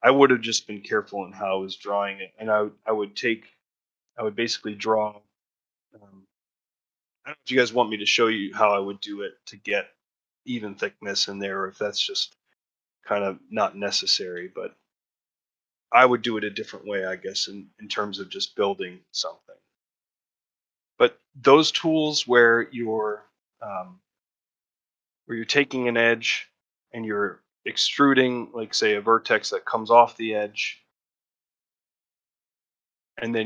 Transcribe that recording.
I would have just been careful in how I was drawing it, and I would basically draw. I don't know if you guys want me to show you how I would do it to get even thickness in there, or if that's just kind of not necessary, but I would do it a different way, I guess, in terms of just building something. But those tools where you're taking an edge and you're extruding, like say a vertex that comes off the edge, and then